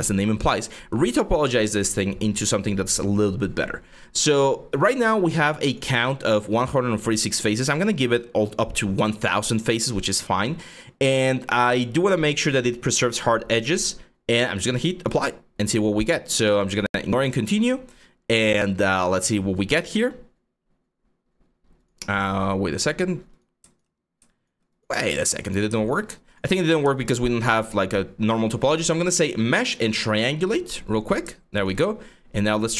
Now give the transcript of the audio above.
as the name implies, retopologize this thing into something that's a little bit better. So right now we have a count of 146 faces. I'm gonna give it up to 1000 faces, which is fine. And I do wanna make sure that it preserves hard edges, and I'm just gonna hit apply and see what we get. So I'm just gonna ignore and continue, and let's see what we get here. Wait a second, did it not work? I think it didn't work because we didn't have like a normal topology. So I'm gonna say mesh and triangulate real quick. There we go. And now let's